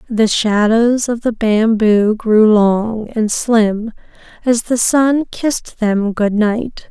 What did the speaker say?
The shadows of the bamboo grew long and slim as the sun kissed them good night.